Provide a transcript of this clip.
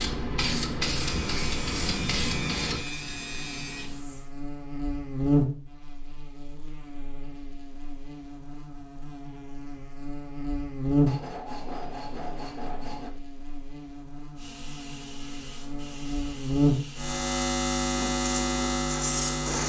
(no speech)